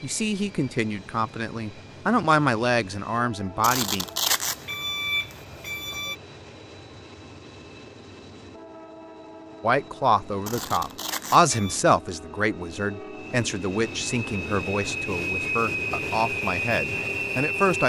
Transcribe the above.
You see, he continued confidently, I don't mind my legs and arms and body being... white cloth over the top. Oz himself is the great wizard, answered the witch, sinking her voice to a whisper, off my head. And at first I